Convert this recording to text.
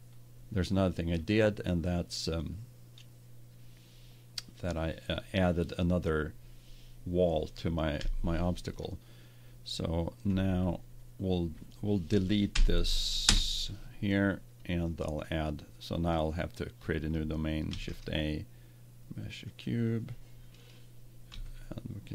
There's another thing I did, and that's that I added another wall to my obstacle. So now we'll delete this here, and I'll add. So now I'll have to create a new domain. Shift A, measure cube, and we